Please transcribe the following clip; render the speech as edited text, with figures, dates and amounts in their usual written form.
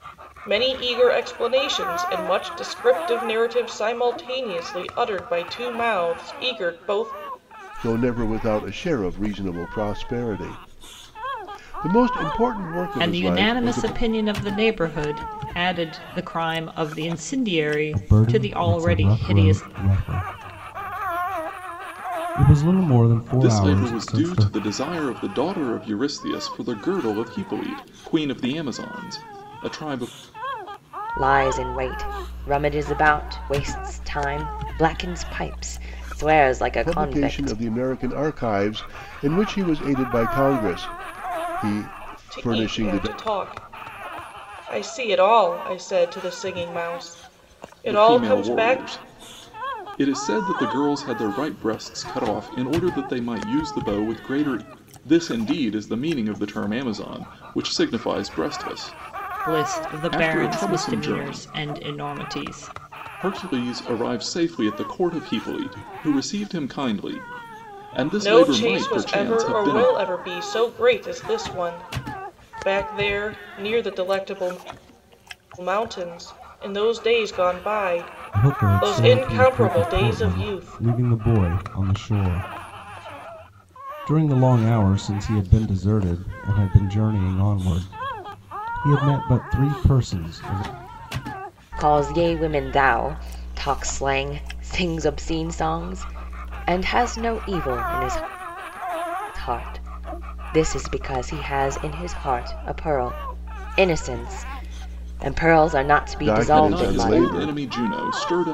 Many eager explanations and much descriptive narrative simultaneously uttered by two mouths eager both, though never without a share of reasonable prosperity. The most important work of and his the unanimous opinion of the neighborhood added the crime of the incendiary to the already hideous. It was little more than 4 hours. This labor was due to the desire of the daughter of Eurystheus for the girdle of Hippolyte, queen of the Amazons, a tribe of lies in wait, rummages about, wastes time, blackens pipes, swears like a publication convict. Of the American Archives, in which he was aided by Congress. He furnishing the to talk. I see it all, I said to the Singing Mouse. It all comes back. It is said that the girls had their right breasts cut off in order that they might use the bow with greater. This indeed is the meaning of the term Amazon, which signifies breastless. List of the baron's misdemeanors and enormities. Hercules arrived safely at the court of Hippolyte, who received him kindly. And this no labor chase might, was ever or will ever be so great as this one. Back there, near the Delectable Mountains, in those days gone by, those incomparable days of youth, leaving the boy on the shore. During the long hours since he had been deserted and had been journeying onward, he had met but 3 persons. Calls yea women thou, talks slang, sings obscene songs, and has no evil in his heart. This is because he has in his heart a pearl, innocence, and pearls are not to be dissolved in mud. His old enemy Juno stirred